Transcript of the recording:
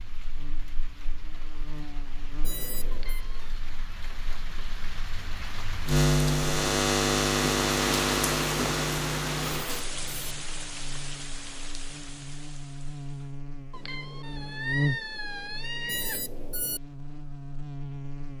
(no speech)